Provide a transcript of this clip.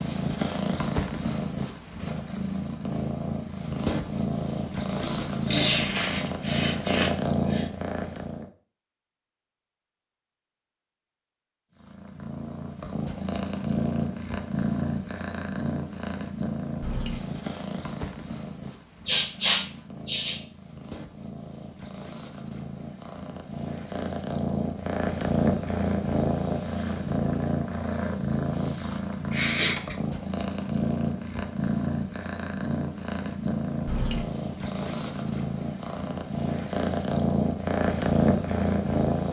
(no speech)